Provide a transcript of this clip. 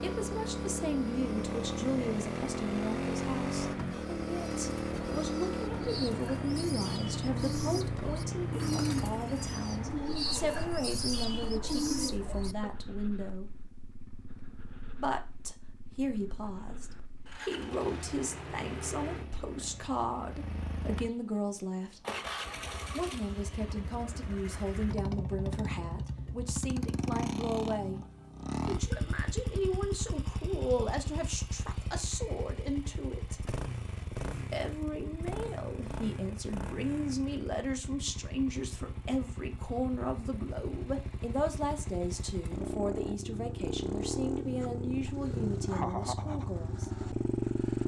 It was much the same view to which Julia was accustomed in Uncle's house, and yet was looking at the river with new eyes to have the cold pointing view of all the towns, 7 raising number which he could see from that window. But here he paused. He wrote his thanks on a postcard. Again the girls laughed. One hand was kept in constant use holding down the brim of her hat, which seemed inclined to blow away. Could you imagine anyone so cruel as to have struck a sword into it? Every mail, he answered, brings me letters from strangers from every corner of the globe. In those last days, too, before the Easter vacation, there seemed to be an unusual unity among the schoolgirls.